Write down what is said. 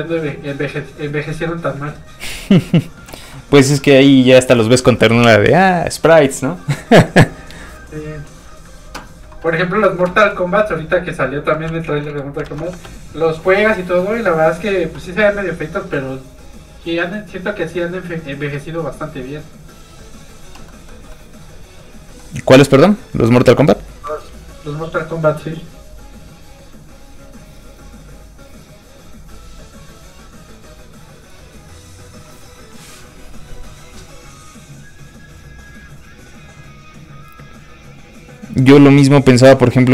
envejecieron tan mal. Pues es que ahí ya hasta los ves con ternura de sprites, ¿no? Sí. Por ejemplo, los Mortal Kombat, ahorita que salió también el trailer de Mortal Kombat, los juegas y todo, y la verdad es que pues sí se ven medio efectos, pero sí siento que sí han envejecido bastante bien. ¿Cuáles, perdón? ¿Los Mortal Kombat? Los Mortal Kombat, sí. Yo lo mismo pensaba, por ejemplo,